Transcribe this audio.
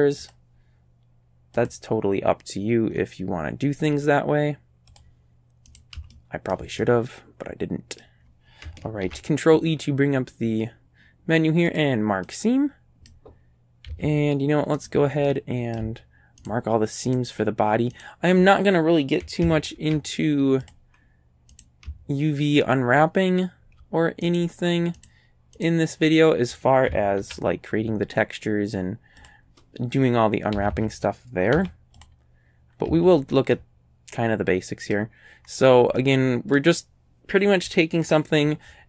That's totally up to you if you want to do things that way. I probably should have, but I didn't. All right, Control E to bring up the menu here and mark seam. And you know what, let's go ahead and mark all the seams for the body. I am not going to really get too much into UV unwrapping or anything in this video as far as like creating the textures and doing all the unwrapping stuff there. But we will look at kind of the basics here. So again, we're just pretty much taking something